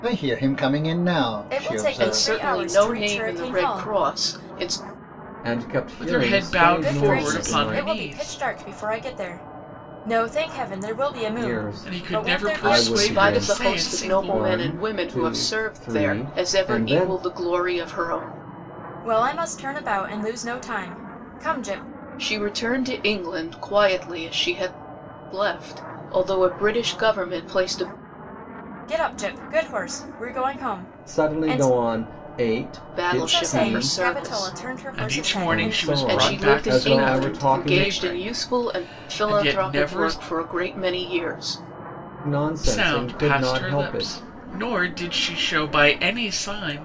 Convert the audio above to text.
I hear him coming in now. It's certainly no name in the Red Cross. It's and kept with her head bowed forward upon her knees. It will be pitch dark before I get there. No, thank heaven, there will be a moon. And he could never persuade her to say host of noble men and women who have served there, as ever equal the glory of her own. Well, I must turn about and lose no time. Come, Jim. She returned to England quietly as she had left, although a British government placed a... Get up, Jip. Good horse. We're going home. Suddenly go on 8 battleship in her service. And each morning she was brought back to England, engaged in useful and philanthropic work for a great many years. Nonsense sound passed her lips, nor did she show by any sign